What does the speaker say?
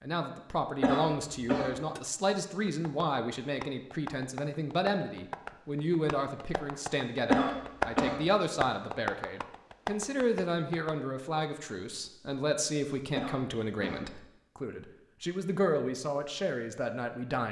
And now that the property belongs to you, there's not the slightest reason why we should make any pretense of anything but enmity. When you and Arthur Pickering stand together, I take the other side of the barricade. Consider that I'm here under a flag of truce, and let's see if we can't come to an agreement. Included. She was the girl we saw at Sherry's that night we dined.